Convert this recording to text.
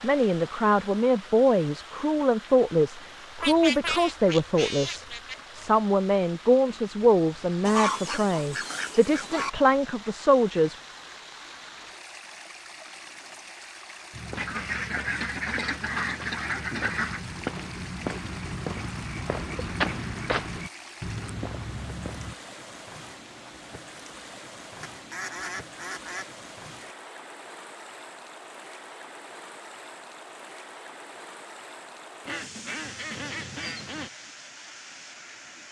Many in the crowd were mere boys, cruel and thoughtless, cruel because they were thoughtless. Some were men, gaunt as wolves and mad for prey. The distant clank of the soldiers